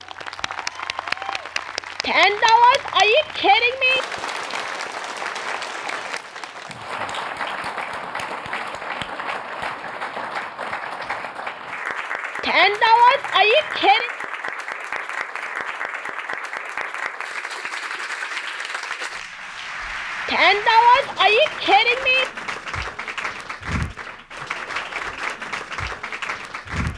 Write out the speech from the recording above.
$10? Are you kidding me? $10? Are you kidding? $10? Are you kidding me?